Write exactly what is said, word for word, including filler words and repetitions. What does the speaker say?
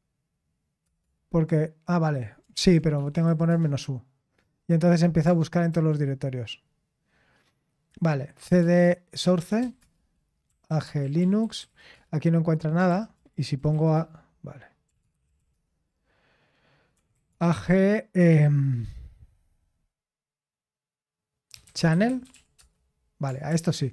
Porque, ah, vale, sí, pero tengo que poner menos U. Y entonces empiezo a buscar en todos los directorios. Vale, cd source, ag linux, aquí no encuentra nada. Y si pongo a, vale, ag eh, channel, vale, a esto sí.